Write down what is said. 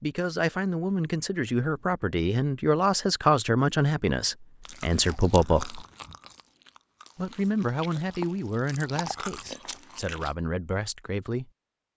"Because I find the woman considers you her property, and your loss has caused her much unhappiness," answered Popopo. "But remember how unhappy we were in her glass case," said a robin redbreast gravely.